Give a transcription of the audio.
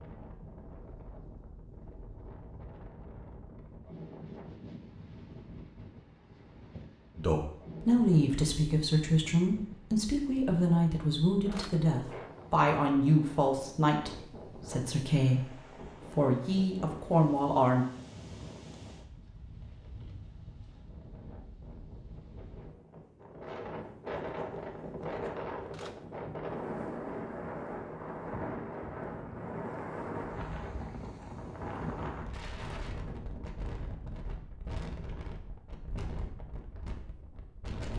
Do. Now leave to speak of Sir Tristram, and speak we of the knight that was wounded to the death. Fie on you, false knight, said Sir Kay, for ye of Cornwall are.